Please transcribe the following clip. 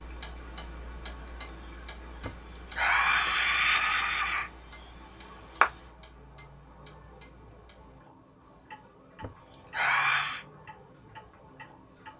(no speech)